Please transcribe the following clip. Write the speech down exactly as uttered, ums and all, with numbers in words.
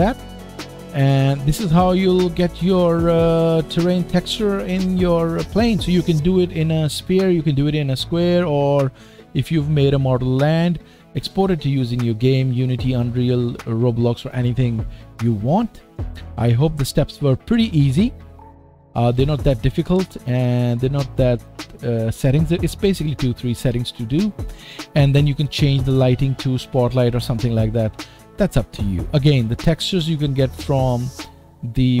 that. And this is how you'll get your uh, terrain texture in your plane. So you can do it in a sphere, you can do it in a square, or if you've made a model land, export it to using your game, Unity, Unreal, Roblox, or anything you want. I hope the steps were pretty easy. Uh, they're not that difficult, and they're not that uh, settings. It's basically two, three settings to do. And then you can change the lighting to spotlight or something like that. That's up to you. Again, the textures you can get from the